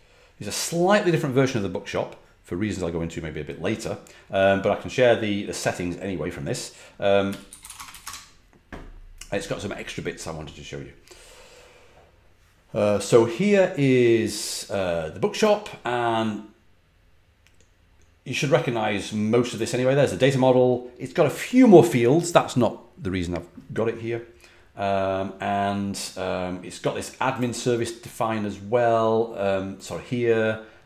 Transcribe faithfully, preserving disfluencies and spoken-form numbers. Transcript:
It's a slightly different version of the bookshop for reasons I'll go into maybe a bit later, um, but I can share the, the settings anyway from this. Um, it's got some extra bits I wanted to show you. Uh, so here is uh, the bookshop, and you should recognize most of this anyway. There's the data model. It's got a few more fields. That's not the reason I've got it here. Um, and um, it's got this admin service defined as well. Um, so here,